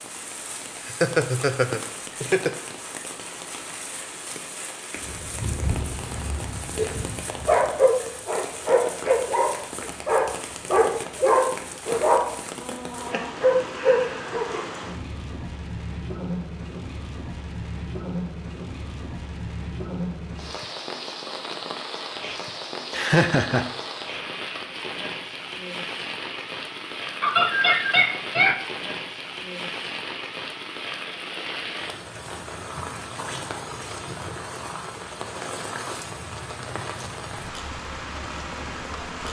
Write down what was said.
(no speech)